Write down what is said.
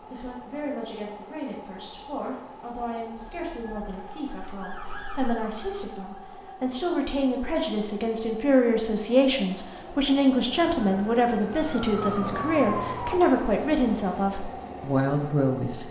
This went very much against the grain at first, for, although I am scarcely more than a thief after all, I am an artistic one, and still retain the prejudice against inferior associations, which an English gentleman, whatever the vicissitudes of his career, can never quite rid himself of." "Wild rose!"